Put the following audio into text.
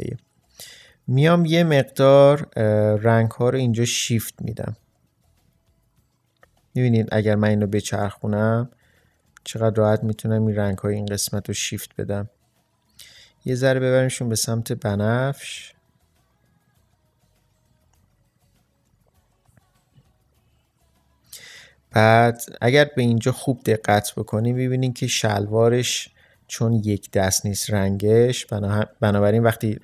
میام یه مقدار رنگ ها رو اینجا شیفت میدم. میبینید اگر من اینو بچرخونم چقدر راحت میتونم این رنگ های این قسمت رو شیفت بدم. یه ذره ببریمشون به سمت بنفش. بعد اگر به اینجا خوب دقت بکنیم ببینید که شلوارش چون یک دست نیست رنگش، بنابراین وقتی